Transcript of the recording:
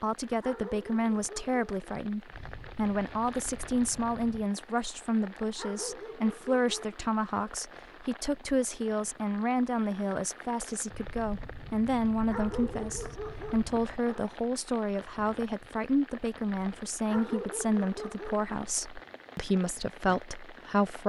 Altogether, the baker man was terribly frightened, and when all the 16 small Indians rushed from the bushes and flourished their tomahawks, he took to his heels and ran down the hill as fast as he could go. And then one of them confessed and told her the whole story of how they had frightened the baker man for saying he would send them to the poorhouse. He must have felt how